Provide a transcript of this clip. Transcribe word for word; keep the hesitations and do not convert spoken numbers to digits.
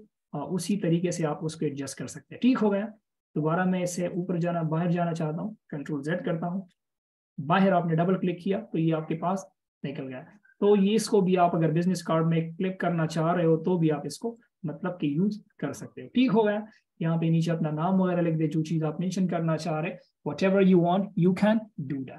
उसी तरीके से आप उसको एडजस्ट कर सकते हैं। ठीक हो गया। दोबारा मैं इससे ऊपर जाना बाहर जाना चाहता हूँ, कंट्रोल जेड करता हूँ, बाहर आपने डबल क्लिक किया तो ये आपके पास निकल गया। तो ये इसको भी आप अगर बिजनेस कार्ड में क्लिक करना चाह रहे हो तो भी आप इसको मतलब कि यूज कर सकते हो। ठीक हो गया। यहाँ पे नीचे अपना नाम वगैरह लिख दे, जो चीज आप मेंशन करना चाह रहे, whatever you want you can do that.